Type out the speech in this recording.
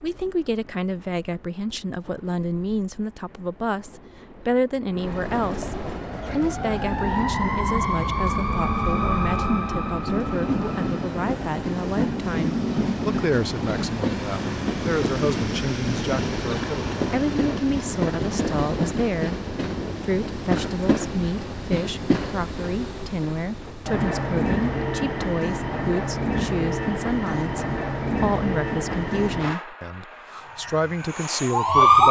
We think we get a kind of vague apprehension of what London means from the top of a bus better than anywhere else, and this vague apprehension is as much as the thoughtful or imaginative observer will ever arrive at in a lifetime. "Look there," said Maximilian, laughing. "There is her husband changing his jacket for a coat." Everything that can be sold at a stall was there: fruit, vegetables, meat, fish, crockery, tinware, children's clothing, cheap toys, boots, shoes, and sunbonnets, all in reckless confusion, and, striving to conceal a quid of tobacco